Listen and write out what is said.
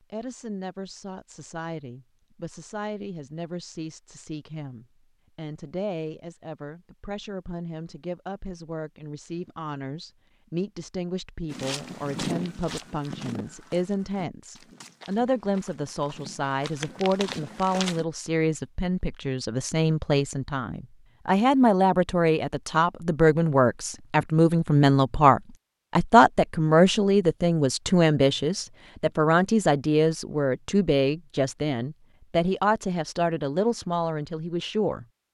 Edison never sought society, but society has never ceased to seek him. And today, as ever, the pressure upon him to give up his work and receive honors, meet distinguished people, or attend public functions is intense. Another glimpse of the social side is afforded in the following little series of pen pictures of the same place and time. I had my laboratory at the top of the Bergman Works after moving from Menlo Park. I thought that commercially the thing was too ambitious, that Ferrante's ideas were too big just then, that he ought to have started a little smaller until he was sure.